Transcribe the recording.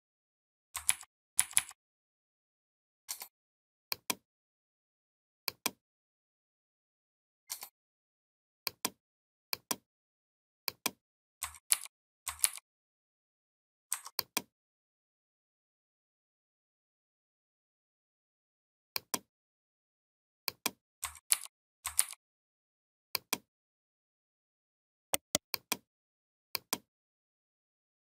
(no speech)